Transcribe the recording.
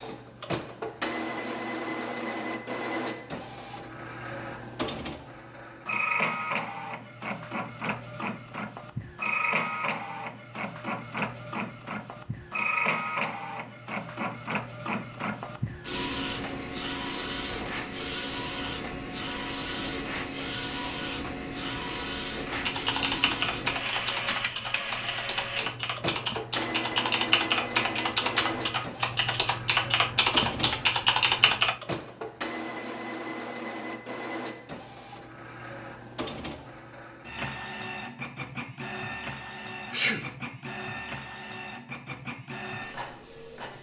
Phew.